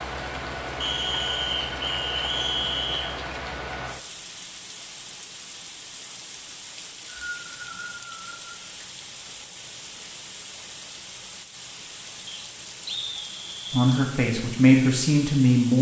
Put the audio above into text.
on her face, which made her seem to me more